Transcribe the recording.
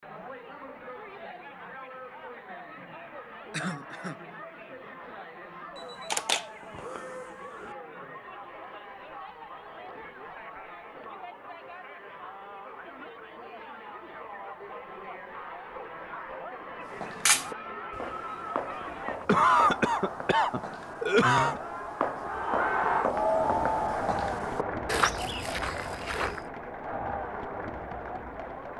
(no speech)